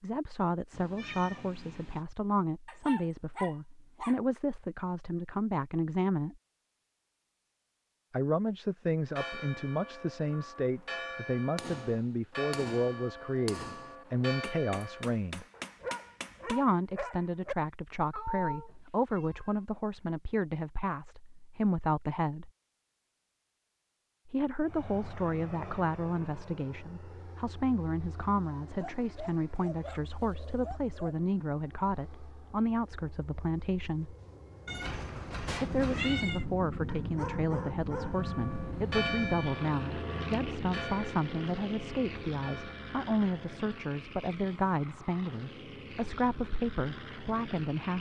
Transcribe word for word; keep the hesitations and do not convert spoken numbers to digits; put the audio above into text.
Zeb saw that several shod horses had passed along it some days before, and it was this that caused him to come back and examine it. I rummaged the things up into much the same state that they must have been before the world was created, and when chaos reigned. Beyond extended a tract of chalk prairie, over which one of the horsemen appeared to have passed, him without the head. He had heard the whole story of that collateral investigation, how Spangler and his comrades had traced Henry Poindexter's horse to the place where the Negro had caught it, on the outskirts of the plantation. If there was reason before for taking the trail of the Headless Horseman, it was redoubled now. Zeb Stump saw something that had escaped the eyes, not only of the searchers, but of their guide, Spangler. A scrap of paper, blackened and half